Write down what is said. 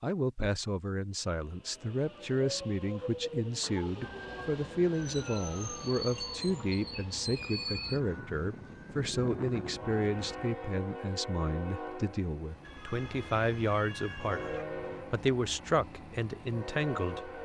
I will pass over in silence the rapturous meeting which ensued, for the feelings of all were of too deep and sacred a character for so inexperienced a pen as mine to deal with. 25 yards apart, but they were struck and entangled